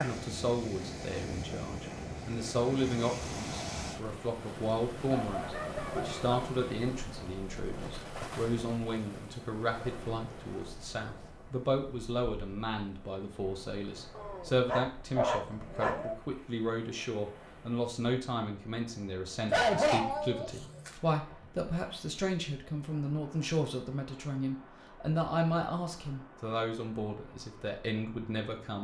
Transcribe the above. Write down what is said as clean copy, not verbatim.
The soul was there in charge, and the sole living occupants were a flock of wild cormorants, which, startled at the entrance of the intruders, rose on wing and took a rapid flight towards the south. The boat was lowered and manned by the 4 sailors. Servadac, Timashov and Prokopa quickly rowed ashore and lost no time in commencing their ascent of the steep declivity. Why, that perhaps the stranger had come from the northern shores of the Mediterranean, and that I might ask him. To those on board, as if their end would never come,